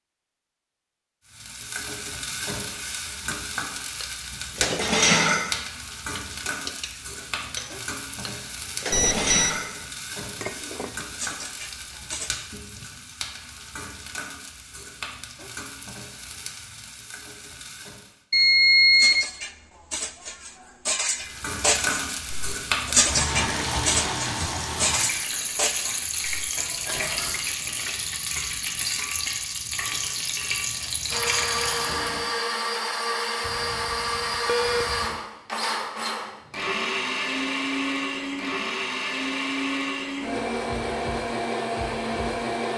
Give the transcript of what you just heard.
(no speech)